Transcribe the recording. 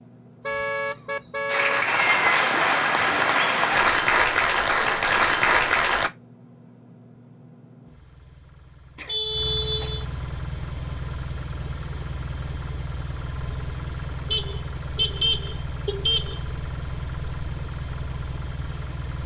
(no speech)